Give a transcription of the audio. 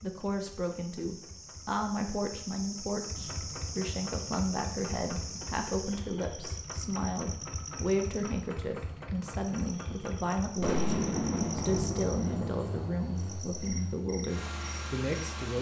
The chorus broke into, "Ah, my porch, my new porch." Grushenka flung back her head, half opened her lips, smiled, waved her handkerchief, and suddenly, with a violent lurch, stood still in the middle of the room, looking bewildered. The next